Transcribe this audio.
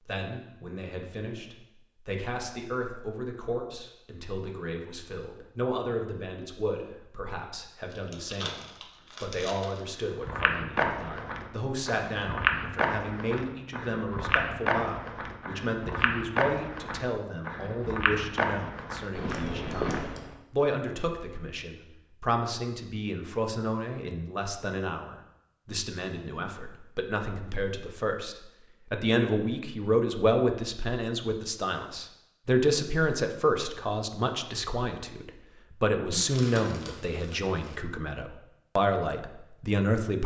Then, when they had finished, they cast the earth over the corpse until the grave was filled. No other of the bandits would, perhaps, have done the same, but they all understood what Carmini had done. The host sat down after having made each of them a respectful bow, which meant that he was ready to tell them all they wished to know concerning Luigi Tomba. Loy undertook the commission, promising to be in Frosinone in less than an hour. This demanded new effort, but nothing compared to the first. At the end of a week he wrote as well with this pen as with the stylus. Their disappearance at first caused much disquietude, but it was soon known that they had joined Cucumetto. Firelight, the unearthly